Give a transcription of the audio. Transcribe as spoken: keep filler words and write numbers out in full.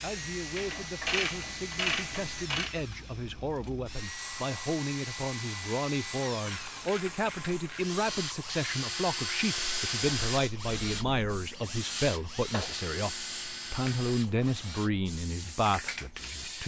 As he awaited the fatal signal, he tested the edge of his horrible weapon by honing it upon his brawny forearm, or decapitated in rapid succession a flock of sheep which had been provided by the admirers of his fell but necessary office. Pantaloon Dennis Breen in his bath slippers was